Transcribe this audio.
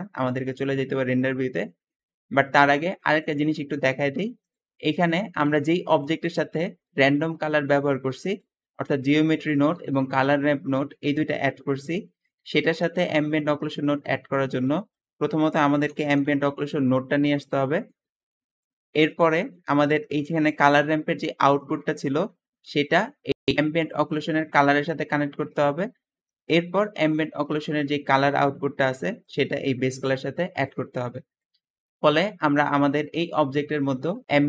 আমাদেরকে চলে যেতে হবে রেন্ডার ভিউতে। বাট তার আগে আরেকটা জিনিস একটু দেখাই দিই। এখানে আমরা যেই অবজেক্টের সাথে র্যান্ডম কালার ব্যবহার করছি, অর্থাৎ জিওমেট্রি নোড এবং কালার র্যাম্প নোড এই দুইটা অ্যাড করছি, সেটার সাথে অ্যাম্বিয়েন্ট অক্লুশন নোড অ্যাড করার জন্য প্রথমত আমাদেরকে অ্যাম্বিয়েন্ট অক্লুশন নোডটা নিয়ে আসতে হবে। এরপরে আমাদের এইখানে কালার র্যাম্পের যে আউটপুটটা ছিল সেটা এই অ্যাম্বিয়েন্ট অক্লুশনের কালারের সাথে কানেক্ট করতে হবে। এরপর অ্যাম্বিয়েন্ট অক্লুশনের যে কালার আউটপুটটা আছে সেটা এই বেস কালারের সাথে অ্যাড করতে হবে। ফলে আমরা আমাদের এই অবজেক্টের মধ্যে